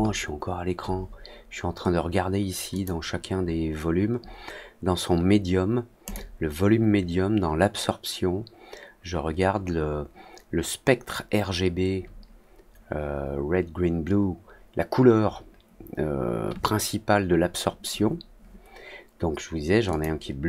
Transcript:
Je suis encore à l'écran, je suis en train de regarder ici dans chacun des volumes, dans son médium, le volume médium, dans l'absorption, je regarde le spectre RGB, Red, Green, Blue, la couleur principale de l'absorption. Donc je vous disais, j'en ai un qui est bleu.